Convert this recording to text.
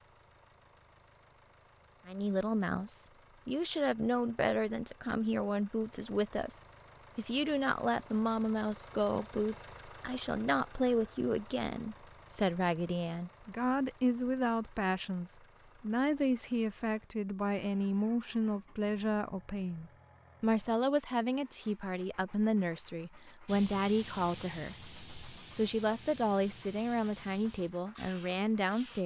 Tiny little mouse, you should have known better than to come here when Boots is with us. If you do not let the Mama Mouse go, Boots, I shall not play with you again, said Raggedy Ann. God is without passions. Neither is he affected by any emotion of pleasure or pain. Marcella was having a tea party up in the nursery when Daddy called to her. So she left the dollies sitting around the tiny table and ran downstairs